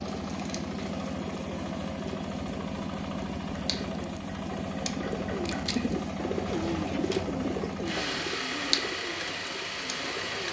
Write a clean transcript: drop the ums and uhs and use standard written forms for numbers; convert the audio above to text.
(no speech)